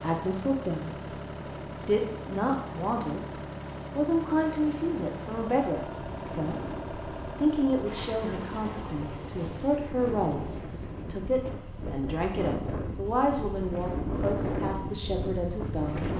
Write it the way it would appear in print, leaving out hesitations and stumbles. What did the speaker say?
Agnes looked at it, did not want it, was inclined to refuse it from a beggar, but, thinking it would show her consequence to assert her rights, took it and drank it up. The wise woman walked close past the shepherd and his dogs,